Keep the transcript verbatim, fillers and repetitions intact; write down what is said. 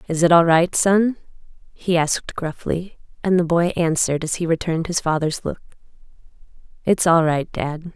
"Is it all right, son?" he asked gruffly, and the boy answered as he returned his father's look. "It's all right, Dad."